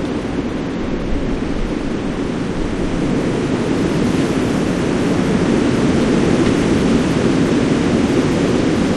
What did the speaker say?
(no speech)